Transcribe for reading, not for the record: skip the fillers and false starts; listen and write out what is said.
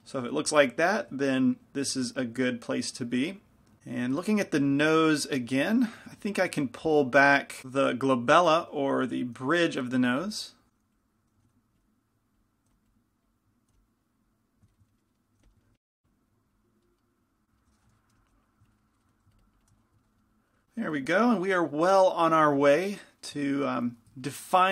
So if it looks like that, then this is a good place to be. And looking at the nose again, I think I can pull back the glabella or the bridge of the nose. There we go, and we are well on our way to define